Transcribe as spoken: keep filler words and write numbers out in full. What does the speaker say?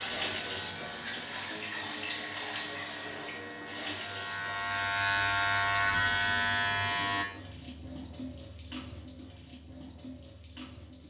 (no speech)